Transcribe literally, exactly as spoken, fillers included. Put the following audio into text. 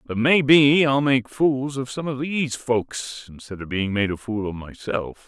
But maybe I'll make fools of some of these folks instead of being made a fool of myself.